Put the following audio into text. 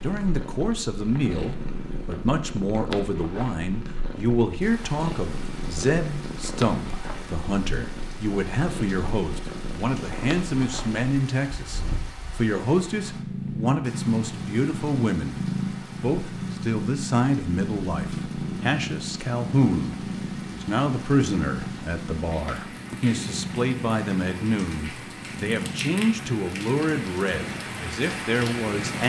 during the course of the meal, but much more over the wine, you will hear talk of Zeb Stump, the hunter. You would have for your host one of the handsomest men in Texas. For your hostess, one of its most beautiful women, both still this side of middle life. Cassius Calhoun is now the prisoner at the bar. He is displayed by them at noon. They have changed to a lurid red, as if there was